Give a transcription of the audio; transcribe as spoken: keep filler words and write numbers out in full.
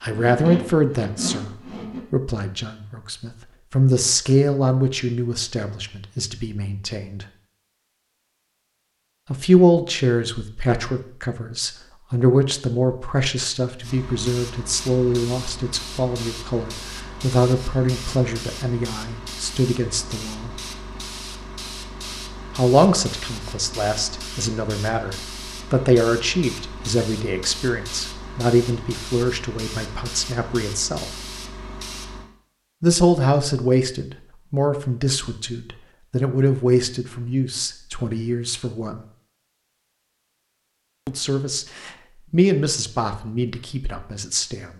"I rather inferred that, sir," replied John Rokesmith, "from the scale on which your new establishment is to be maintained." A few old chairs with patchwork covers, under which the more precious stuff to be preserved had slowly lost its quality of color without imparting pleasure to any eye, stood against the wall. How long such conquests last is another matter, but they are achieved as everyday experience, not even to be flourished away by Potsnapery itself. This old house had wasted more from desuetude than it would have wasted from use twenty years for one. Service, me and Missus Boffin mean to keep it up as it stands.